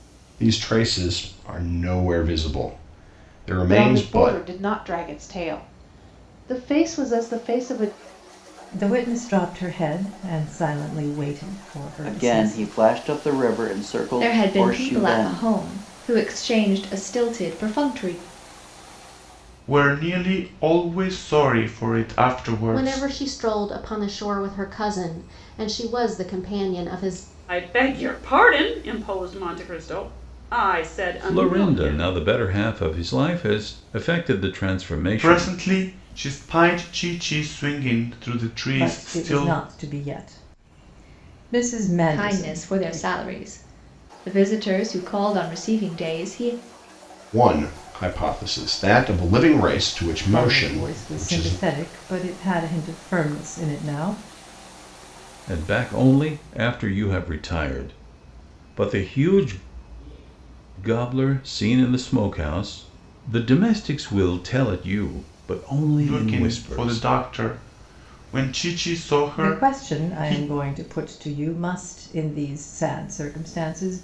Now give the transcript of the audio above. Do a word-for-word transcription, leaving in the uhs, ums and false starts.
These traces are nowhere visible. There remains but... The boar did not drag its tail. The face was as the face of a... The witness dropped her head and silently waited for her Again, he flashed up the river and circled There had been people at the home who exchanged a stilted perfunctory. Were nearly always sorry for it afterwards. Whenever she strolled upon the shore with her cousin, and she was the companion of his... I beg your pardon, imposed Monte Cristo. I said... Florinda, now the better half of his life, has effected the transformation. Presently, she spied Chi-Chi swinging through the trees, but still... it was not to be yet. Missus Manderson... Kindness for their salaries. The visitors who called on receiving days, he... One hypothesis, that of a living race to which motion... The voice was sympathetic, is... but it had a hint of firmness in it now. And back only after you have retired. But the huge gobbler seen in the smokehouse, the domestics will tell it you, but only Looking in whispers. For the doctor. When Chi-Chi saw her... The question I am going to put to you must, in these sad circumstances,